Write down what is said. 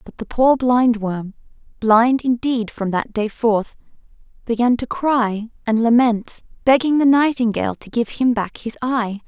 But the poor blind worm, blind indeed from that day forth, began to cry and lament, begging the nightingale to give him back his eye.